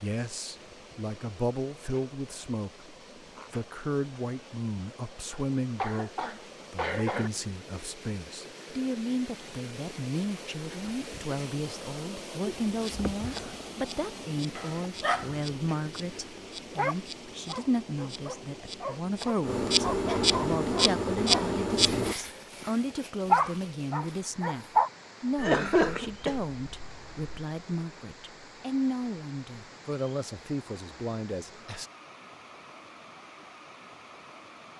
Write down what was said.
Yes, like a bubble filled with smoke, the curd white moon upswimming broke the vacancy of space. Do you mean that they let me children, 12 years old, work in those mills? But that ain't all, wailed Margaret. And she did not notice that at one of her words, Bobby Jacqueline parted his lips, only to close them again with a snap. No, of course you don't, replied Margaret. And no wonder. But unless a thief was as blind as